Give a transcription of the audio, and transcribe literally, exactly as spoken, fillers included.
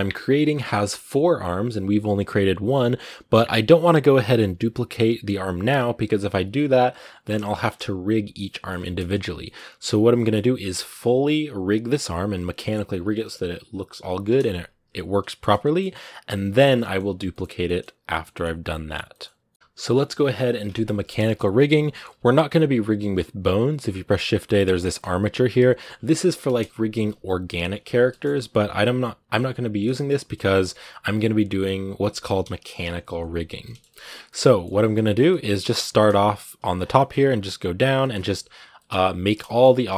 I'm creating has four arms and we've only created one, but I don't want to go ahead and duplicate the arm now, because if I do that, then I'll have to rig each arm individually. So what I'm going to do is fully rig this arm and mechanically rig it so that it looks all good and it, it works properly, and then I will duplicate it after I've done that. So let's go ahead and do the mechanical rigging. We're not going to be rigging with bones. If you press Shift A, there's this armature here. This is for like rigging organic characters, but I'm not, I'm not going to be using this because I'm going to be doing what's called mechanical rigging. So what I'm going to do is just start off on the top here and just go down and just uh, make all the